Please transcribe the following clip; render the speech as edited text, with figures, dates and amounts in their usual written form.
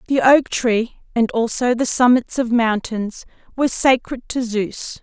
The oak tree, and also the summits of mountains, were sacred to Zeus.